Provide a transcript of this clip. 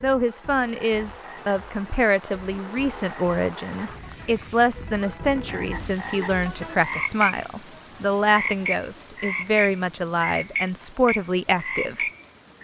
Though his fun is of comparatively recent origin, it's less than a century since he learned to crack a smile. The laughing ghost is very much alive and sportively active.